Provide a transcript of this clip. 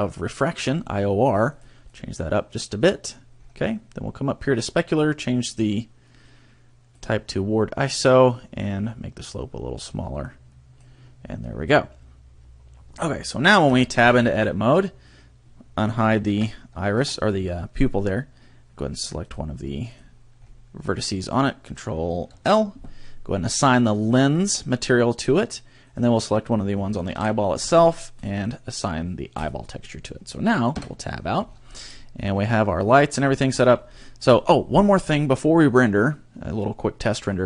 of refraction, IOR, change that up just a bit. Okay, then we'll come up here to specular, change the type to Ward ISO, and make the slope a little smaller. And there we go. Okay, so now when we tab into edit mode, unhide the iris, or the pupil there, go ahead and select one of the vertices on it, Control L, go ahead and assign the lens material to it, and then we'll select one of the ones on the eyeball itself and assign the eyeball texture to it. So now we'll tab out, and we have our lights and everything set up. So, one more thing before we render, a little quick test render.